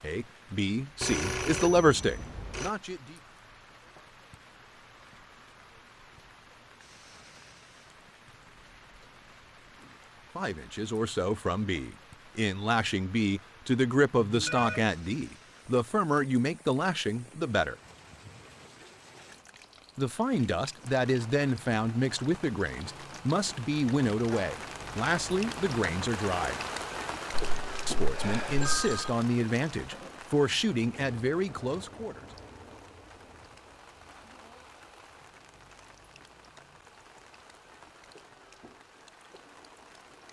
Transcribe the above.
A, B, C is the lever stick. Notch it deep. Five inches or so from B. In lashing B to the grip of the stock at D, the firmer you make the lashing, the better. The fine dust that is then found mixed with the grains must be winnowed away. Lastly, the grains are dried. Sportsmen insist on the advantage for shooting at very close quarters.